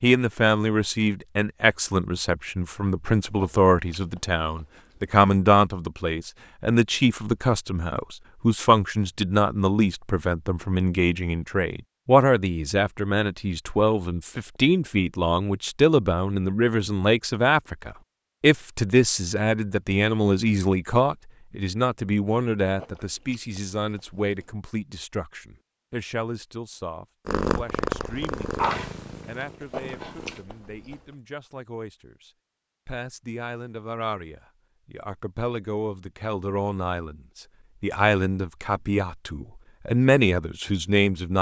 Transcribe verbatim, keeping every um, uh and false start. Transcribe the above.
He and the family received an excellent reception from the principal authorities of the town, the commandant of the place, and the chief of the custom-house, whose functions did not in the least prevent them from engaging in trade. What are these, after manatees twelve and fifteen feet long, which still abound in the rivers and lakes of Africa? If to this is added that the animal is easily caught, it is not to be wondered at that the species is on its way to complete destruction. Their shell is still soft, their flesh extremely tough, and after they have cooked them, they eat them just like oysters. Past the island of Araria, the archipelago of the Calderon Islands, the island of Capiatu, and many others whose names have not